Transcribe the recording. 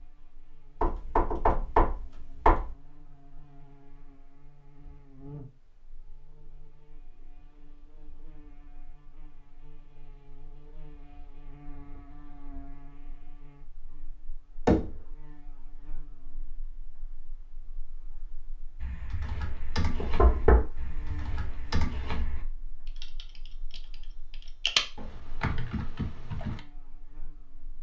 (no speech)